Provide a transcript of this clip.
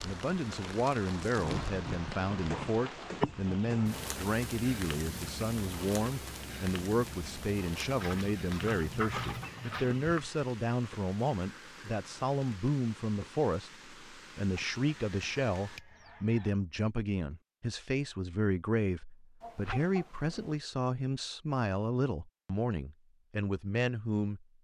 An abundance of water in barrels had been found in the fort, and the men drank it eagerly as the sun was warm and the work with spade and shovel made them very thirsty. If their nerves settled down for a moment, that solemn boom from the forest and the shriek of the shell made them jump again. His face was very grave, but Harry presently saw him smile a little. Morning, and with men whom